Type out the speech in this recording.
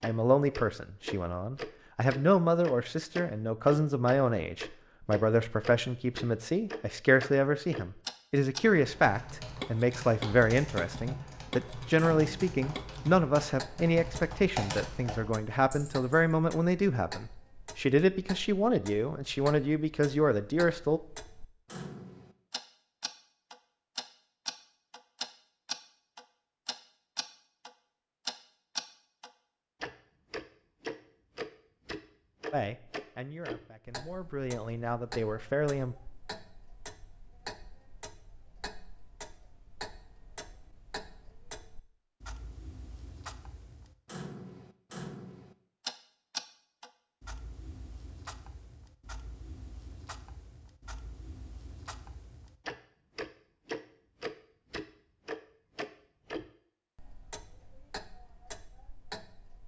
"I am a lonely person," she went on. "I have no mother or sister, and no cousins of my own age. My brother's profession keeps him at sea. I scarcely ever see him. It is a curious fact, and makes life very interesting, that, generally speaking, none of us have any expectation that things are going to happen till the very moment when they do happen. She did it because she wanted you, and she wanted you because you are the dearest old..." way, and Europe beckoned more brilliantly now that they were fairly